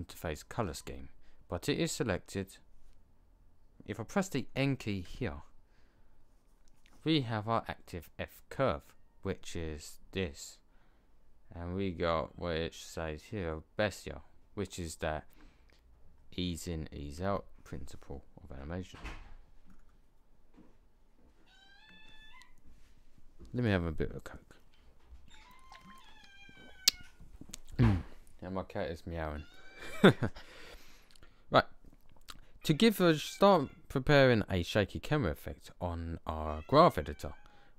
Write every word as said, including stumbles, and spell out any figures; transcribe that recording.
interface color scheme, but it is selected. If I press the N key here, we have our active F curve, which is this, and we got which says here Bezier, which is that ease in, ease out principle of animation. Let me have a bit of Coke. And my cat is meowing. Right, to give us start preparing a shaky camera effect on our graph editor,